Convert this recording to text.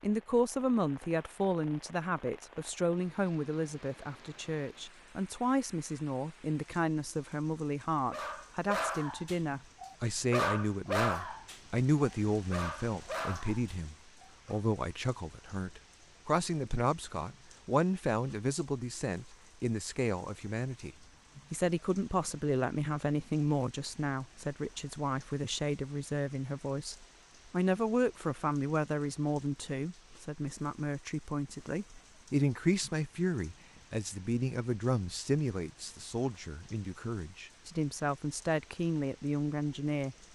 In the course of a month he had fallen into the habit of strolling home with Elizabeth after church, and twice Mrs. North, in the kindness of her motherly heart, had asked him to dinner. I say I knew it well. I knew what the old man felt, and pitied him, although I chuckled at hurt. Crossing the Penobscot, one found a visible descent in the scale of humanity. He said he couldn't possibly let me have anything more just now, said Richard's wife with a shade of reserve in her voice. I never work for a family where there is more than two, said Miss McMurtry pointedly. It increased my fury as the beating of a drum stimulates the soldier into courage, said himself, and stared keenly at the young engineer,